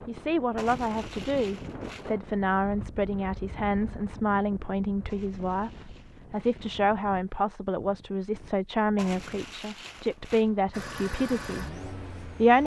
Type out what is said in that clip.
"You see what a lot I have to do," said Fanarin, spreading out his hands and smiling, pointing to his wife, as if to show how impossible it was to resist so charming a creature, the object being that of cupidity. The only